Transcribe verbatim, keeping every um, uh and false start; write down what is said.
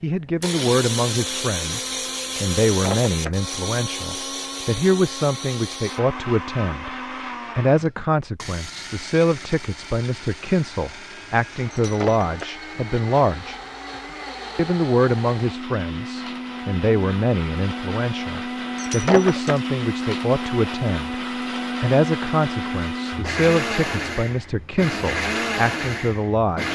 He had given the word among his friends, and they were many and influential, that here was something which they ought to attend, and as a consequence, the sale of tickets by Mister Kinsale, acting for the lodge, had been large. Given the word among his friends, and they were many and influential, that here was something which they ought to attend, and as a consequence, the sale of tickets by Mister Kinsale, acting for the lodge,